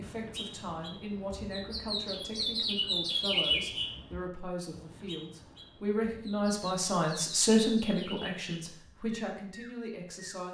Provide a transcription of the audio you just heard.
effect of time in what in agriculture are technically called fallows, the repose of the fields. We recognise by science certain chemical actions which are continually exercised